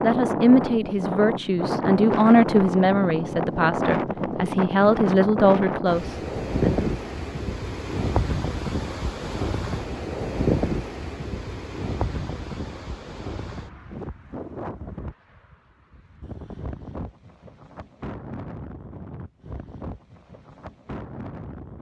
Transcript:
"Let us imitate his virtues and do honour to his memory," said the pastor, as he held his little daughter close.